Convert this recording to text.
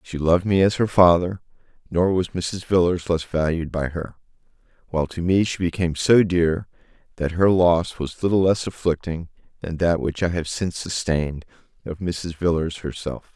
She loved me as her father, nor was Mrs. Villars less valued by her, while to me she became so dear that her loss was little less afflicting than that which I have since sustained of Mrs. Villars herself.